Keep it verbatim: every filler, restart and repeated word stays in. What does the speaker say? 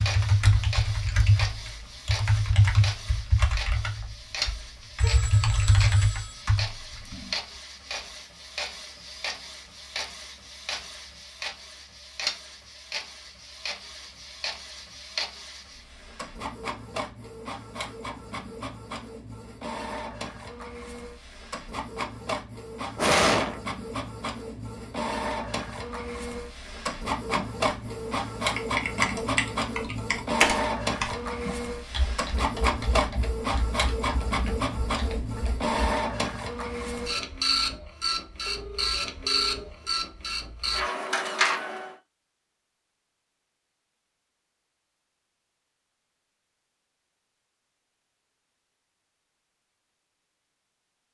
(no speech)